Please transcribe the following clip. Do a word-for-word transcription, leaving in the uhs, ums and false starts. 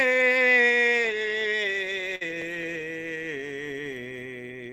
(no speech)